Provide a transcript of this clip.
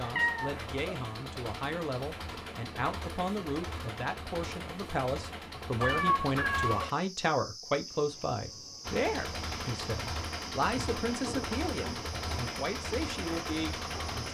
led Gehan to a higher level and out upon the roof of that portion of the palace, from where he pointed to a high tower quite close by. "There," he said, "lies the Princess of Helium, and quite safe she will be